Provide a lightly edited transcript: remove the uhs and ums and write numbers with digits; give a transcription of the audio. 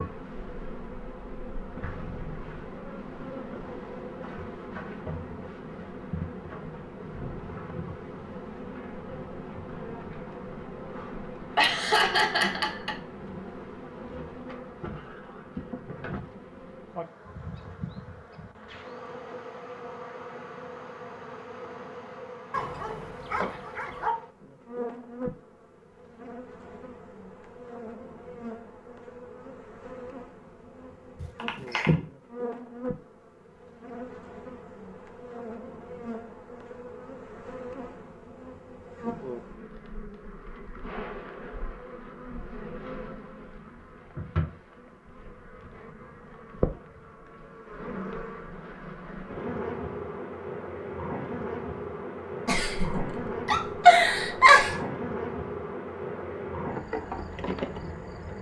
(no speech)